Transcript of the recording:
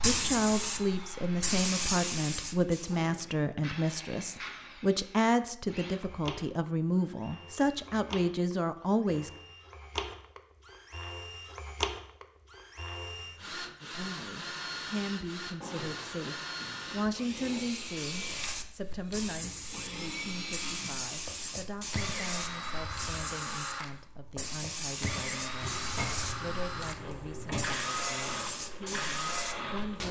This child sleeps in the same apartment with its master and mistress, which adds to the difficulty of removal. Such outrages are always can be considered safe. Washington, D.C., September 9, 1855. The doctor found himself standing in front of the untidy writing desk, littered like a recent battlefield. Paging, one